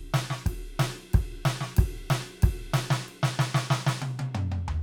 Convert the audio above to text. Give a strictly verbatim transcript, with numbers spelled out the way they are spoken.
(no speech)